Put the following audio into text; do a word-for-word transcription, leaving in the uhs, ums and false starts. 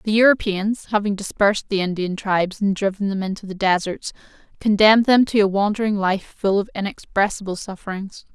The Europeans, having dispersed the Indian tribes and driven them into the deserts, condemned them to a wandering life full of inexpressible sufferings.